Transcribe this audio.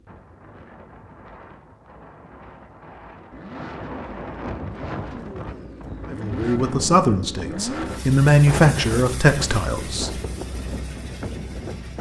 Rivalry with the southern states in the manufacture of textiles.